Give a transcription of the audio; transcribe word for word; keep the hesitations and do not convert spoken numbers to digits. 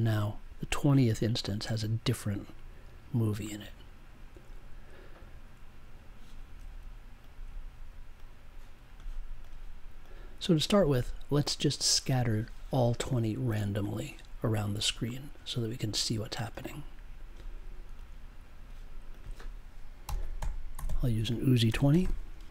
Now, the twentieth instance has a different movie in it. So to start with, let's just scatter all twenty randomly around the screen so that we can see what's happening. I'll use an Uzi twenty